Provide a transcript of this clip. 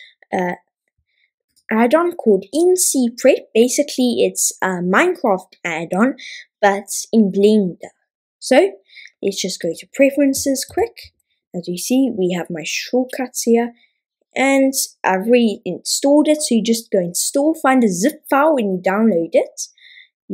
add-on called NCPrep. Basically, it's a Minecraft add-on, but in Blender. So let's just go to preferences quick. As you see, we have my shortcuts here, and I've reinstalled it. So you just go install, find a zip file when you download it.